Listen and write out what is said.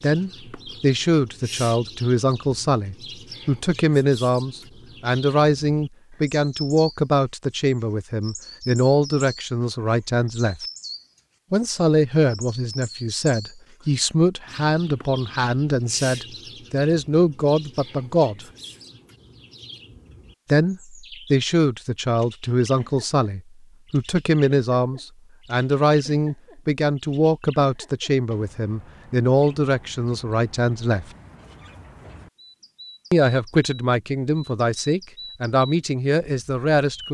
Then they showed the child to his uncle Saleh, who took him in his arms, and arising began to walk about the chamber with him in all directions, right and left. When Saleh heard what his nephew said, he smote hand upon hand and said, "There is no God but the God." Then they showed the child to his uncle Saleh, who took him in his arms, and arising began to walk about the chamber with him in all directions, right and left. "I have quitted my kingdom for thy sake, and our meeting here is the rarest